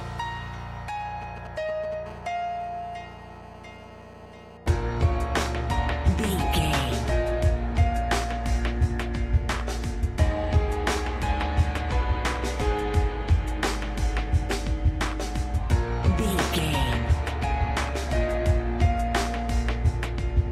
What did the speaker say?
(no speech)